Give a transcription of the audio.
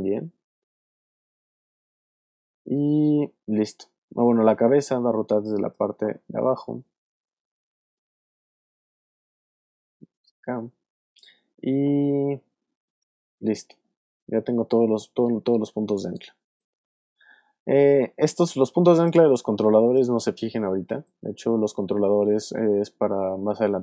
Bien. Y listo. Bueno, la cabeza va a rotar desde la parte de abajo. Acá. Y listo. Ya tengo todos los puntos de ancla. Los puntos de ancla de los controladores no se fijen ahorita. De hecho, los controladores es para más adelante.